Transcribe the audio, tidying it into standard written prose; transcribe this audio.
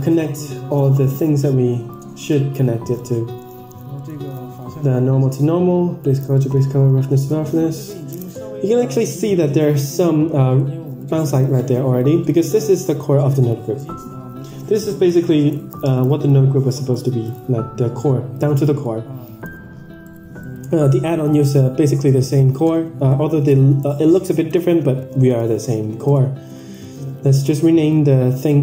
connect all the things that we should connect it to. The normal to normal, base color to base color, roughness to roughness. You can actually see that there's some bounce line right there already, because this is the core of the node group. This is basically what the node group was supposed to be, like the core, down to the core. The add-on uses basically the same core, although it looks a bit different, but we are the same core. Let's just rename the thing